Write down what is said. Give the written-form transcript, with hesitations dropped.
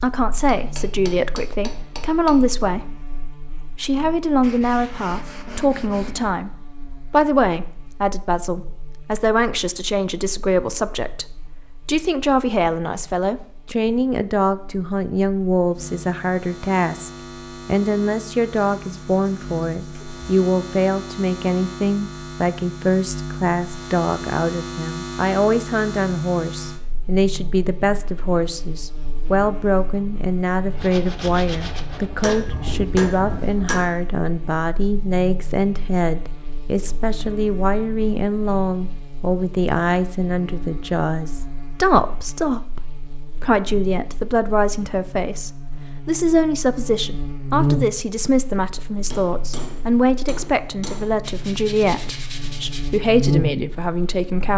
"I can't say," said Juliet quickly. "Come along this way." She hurried along the narrow path, talking all the time. "By the way," added Basil, as though anxious to change a disagreeable subject, "do you think Jarvey Hale a nice fellow?" Training a dog to hunt young wolves is a harder task, and unless your dog is born for it, you will fail to make anything like a first-class dog out of him. I always hunt on a horse, and they should be the best of horses, well broken and not afraid of wire. The coat should be rough and hard on body, legs, and head, especially wiry and long over the eyes and under the jaws. Stop! cried Juliet, the blood rising to her face. This is only supposition. After this he dismissed the matter from his thoughts, and waited expectant of a letter from Juliet, who hated Amelia for having taken